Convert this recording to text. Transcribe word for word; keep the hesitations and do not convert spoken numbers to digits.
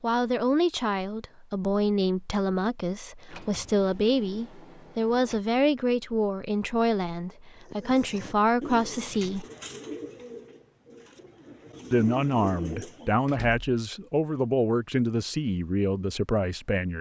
While their only child, a boy named Telemachus, was still a baby, there was a very great war in Troyland, a country far across the sea. Then unarmed, down the hatches, over the bulwarks into the sea reeled the surprised Spaniards.